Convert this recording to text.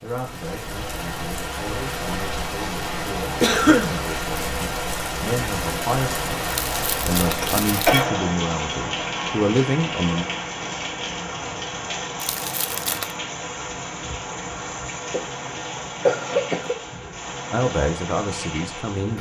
the most unimpeachable morality, who are living on the... Mailbags of other cities come in